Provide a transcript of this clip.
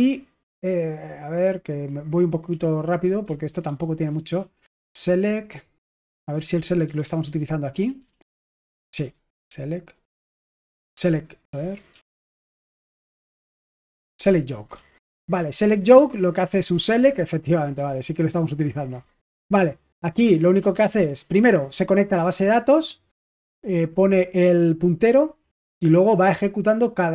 Y, a ver, que voy un poquito rápido porque esto tampoco tiene mucho. Select, a ver si el select lo estamos utilizando aquí. Sí, select, a ver. Select joke. Vale, select joke lo que hace es un select, efectivamente, vale, sí que lo estamos utilizando. Vale, aquí lo único que hace es, primero se conecta a la base de datos, pone el puntero y luego va ejecutando cada